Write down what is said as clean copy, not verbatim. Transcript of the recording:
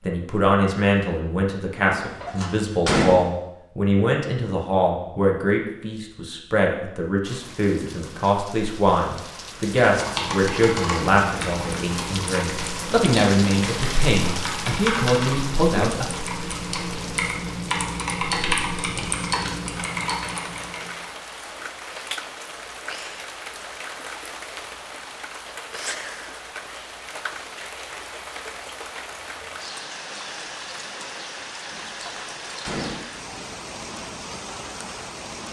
Then he put on his mantle and went to the castle, invisible to all. When he went into the hall, where a great feast was spread with the richest foods and the costliest wine, the guests were joking and laughing while they ate and drank. Nothing now remained but the king, and he accordingly pulled out a